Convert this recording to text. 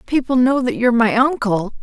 People know that you're my uncle.